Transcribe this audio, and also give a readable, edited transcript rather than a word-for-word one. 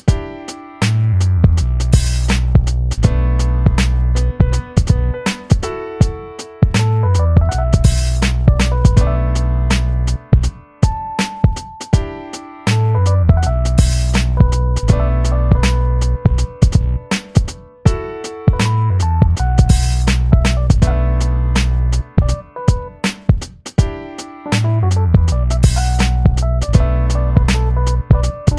(no speech)